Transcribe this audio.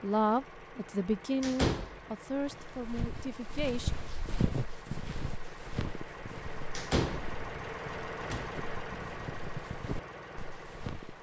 Love, at the beginning, a thirst for mortification.